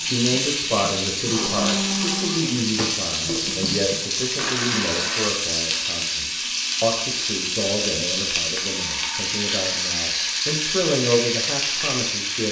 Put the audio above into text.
Seen as a spot in the city park, this will be easy to find, and yet sufficiently remote for a quiet concert. Walk the streets all day in the heart of the night, thinking about Nell and thrilling over the half promises she had